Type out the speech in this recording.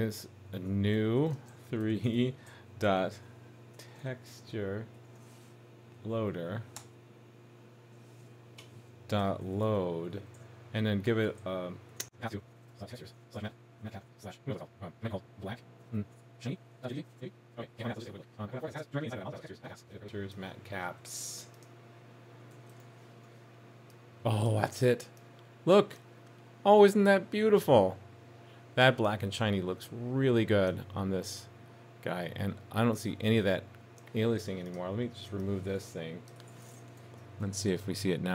is a new 3.texture loader .load, and then give it path to textures /matcap black shiny .gg. Okay, can't have this has directly inside of textures matcaps. Oh, that's it. Look. Oh, isn't that beautiful? That black and shiny looks really good on this guy, and I don't see any of that aliasing anymore. Let me just remove this thing. Let's see if we see it now.